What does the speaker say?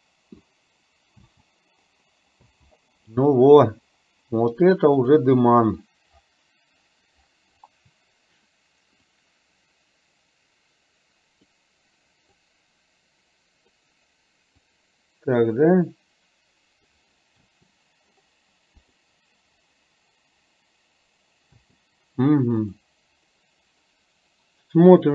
Ну вот это уже дыман. Так, да? Угу. Смотрим.